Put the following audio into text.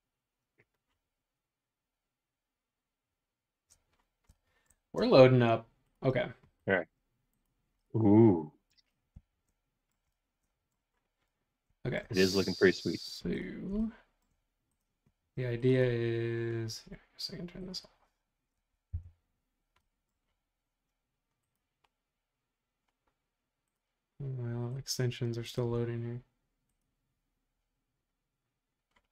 We're loading up. Okay. All right. Ooh. Okay. It is looking pretty sweet. So the idea is, I guess I can turn this off. Well, extensions are still loading here.